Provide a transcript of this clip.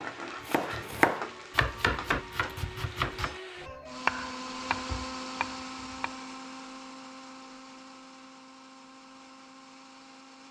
(no speech)